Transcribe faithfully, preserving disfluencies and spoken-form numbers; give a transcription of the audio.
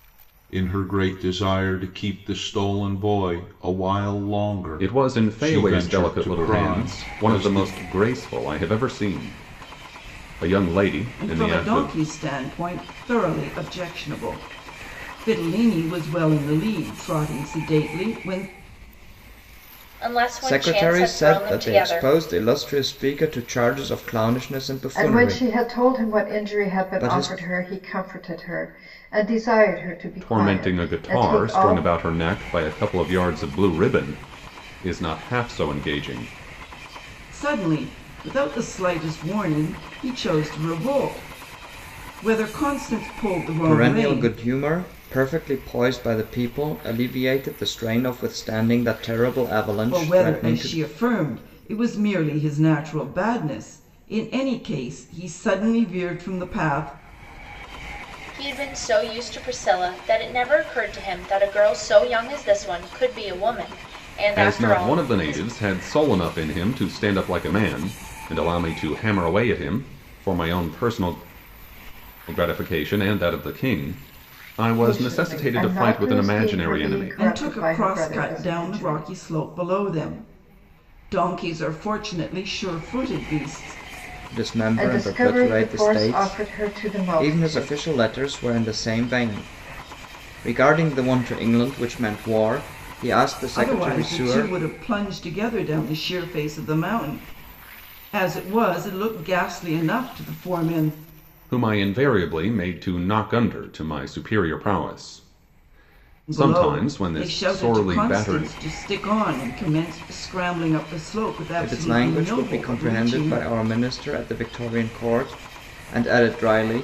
in her great desire to keep the stolen boy a while longer. It was in Feiwei's delicate little hands one of the most graceful I have ever seen. A young lady, and in from the act a donkey's of... standpoint, thoroughly objectionable. Fidilini was well in the lead, trotting sedately when... Unless when Secretary said that they exposed the illustrious speaker to charges of clownishness and buffoonery. And when she had told him what injury had been but offered his... her, he comforted her, and desired her to be Tormenting quiet, a guitar strung all... about her neck by a couple of yards of blue ribbon is not half so engaging. Suddenly, without the slightest warning, he chose to revolt. Whether Constance pulled the wrong Perennial good humor, perfectly poised by the people, alleviated the strain of withstanding that terrible avalanche. Or whether, as she affirmed, it was merely his natural badness. In any case, he suddenly veered from the path. He had been so used to Priscilla that it never occurred to him that a girl so young as this one could be a woman. And as after not all, one of the natives had soul enough in him to stand up like a man and allow me to hammer away at him for my own personal gratification and that of the king, I was necessitated to fight with an imaginary enemy. And took a cross-cut down the rocky slope below them. Donkeys are fortunately sure-footed beasts. Dismember and obliterate the states. Offered her to the most. Even his official letters were in the same vein. Regarding the one to England, which meant war, he asked the Secretary Seward... Otherwise the two would have plunged together down the sheer face of the mountain. As it was, it looked ghastly enough to the four men, whom I invariably made to knock under to my superior prowess. Sometimes, when this sorely battered... to stick on and commenced scrambling up the slope with absolutely If its language would be comprehended by our minister at the Victorian court, and added dryly,